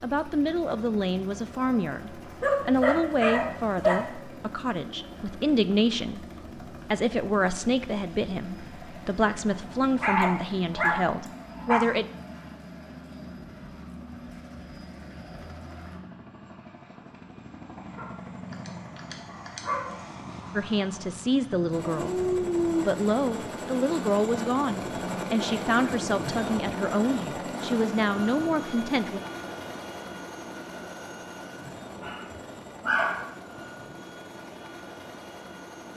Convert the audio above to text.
About the middle of the lane was a farmyard, and a little way farther a cottage. With indignation, as if it were a snake that had bit him, the blacksmith flung from him the hand he held. Whether it her hands to seize the little girl, but lo, the little girl was gone, and she found herself tugging at her own hair. She was now no more content with